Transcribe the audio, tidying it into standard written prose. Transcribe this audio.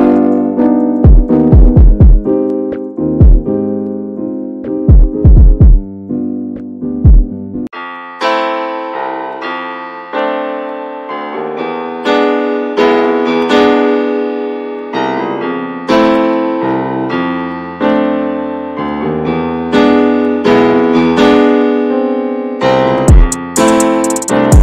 (no speech)